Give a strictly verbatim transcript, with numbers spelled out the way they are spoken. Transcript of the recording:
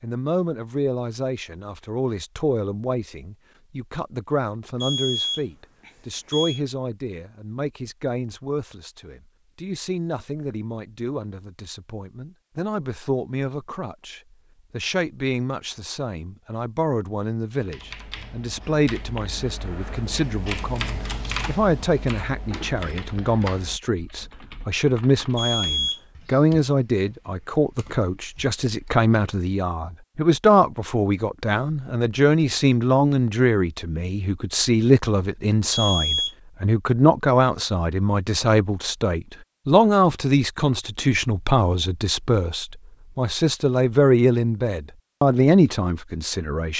In the moment of realization, after all his toil and waiting, you cut the ground from under his feet, destroy his idea, and make his gains worthless to him. Do you see nothing that he might do under the disappointment? Then I bethought me of a crutch, the shape being much the same, and I borrowed one in the village, and displayed it to my sister with considerable confidence. If I had taken a hackney chariot and gone by the streets, I should have missed my aim. Going as I did, I caught the coach just as it came out of the yard. It was dark before we got down, and the journey seemed long and dreary to me, who could see little of it inside, and who could not go outside in my disabled state. Long after these constitutional powers had dispersed, my sister lay very ill in bed. Hardly any time for consideration.